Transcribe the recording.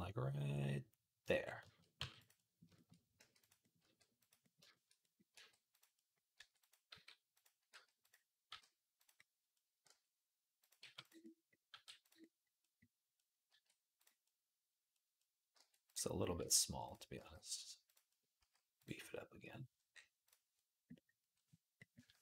like right there. It's a little bit small, to be honest. Beef it up again.